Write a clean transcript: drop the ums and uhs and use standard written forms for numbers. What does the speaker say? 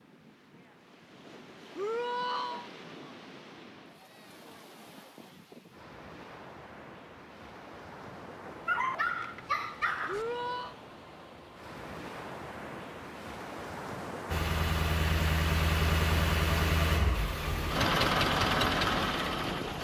(no speech)